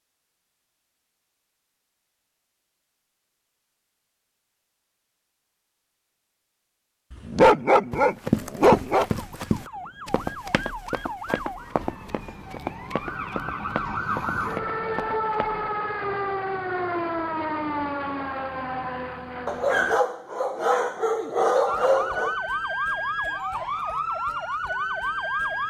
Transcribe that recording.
(no speech)